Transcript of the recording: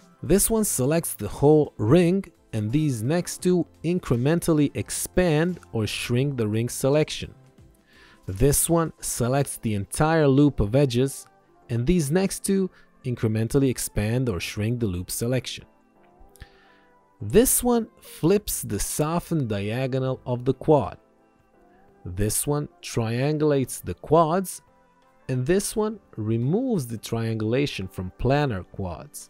This one selects the whole ring, and these next two incrementally expand or shrink the ring selection. This one selects the entire loop of edges, and these next two incrementally expand or shrink the loop selection. This one flips the softened diagonal of the quad. This one triangulates the quads, and this one removes the triangulation from planar quads.